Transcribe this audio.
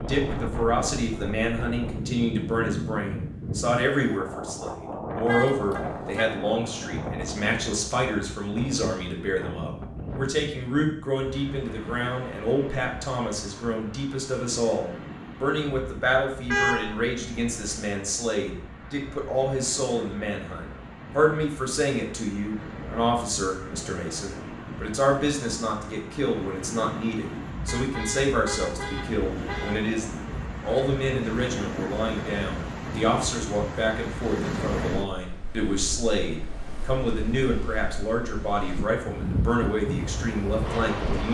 Dick, with the ferocity of the man-hunting continuing to burn his brain, sought everywhere for Slade. Moreover, they had Longstreet and his matchless fighters from Lee's army to bear them up. We're taking root, growing deep into the ground, and old Pat Thomas has grown deepest of us all. Burning with the battle fever and enraged against this man Slade, Dick put all his soul in the manhunt. Pardon me for saying it to you, an officer, Mr. Mason, but it's our business not to get killed when it's not needed, so we can save ourselves to be killed when it is. All the men in the regiment were lying down. The officers walked back and forth in front of the line. It was Slade, come with a new and perhaps larger body of riflemen to burn away the extreme left flank of the Union.